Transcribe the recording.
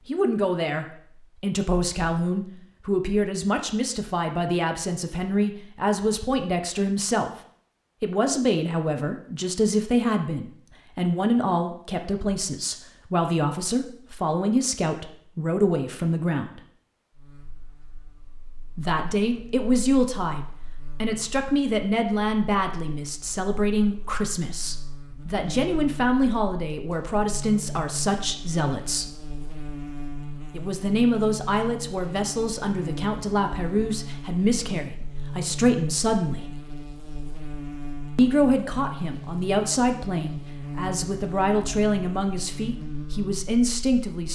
He wouldn't go there, interposed Calhoun, who appeared as much mystified by the absence of Henry as was Poindexter himself. It was obeyed, however, just as if they had been, and one and all kept their places, while the officer, following his scout, rode away from the ground. That day, it was Yuletide, and it struck me that Ned Land badly missed celebrating Christmas, that genuine family holiday where Protestants are such zealots. It was the name of those islets where vessels under the Count de la Pérouse had miscarried. I straightened suddenly. The Negro had caught him on the outside plane, as with the bridle trailing among his feet, he was instinctively